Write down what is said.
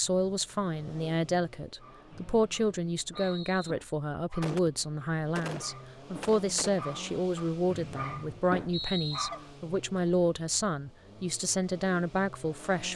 soil was fine and the air delicate. The poor children used to go and gather it for her up in the woods on the higher lands, and for this service she always rewarded them with bright new pennies, of which my lord her son used to send her down a bagful fresh